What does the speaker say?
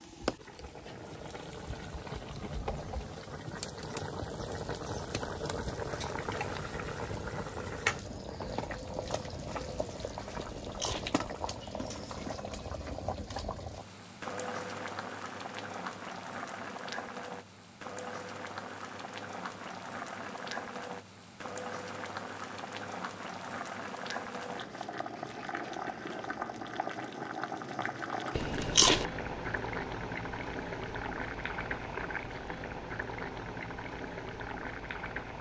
(no speech)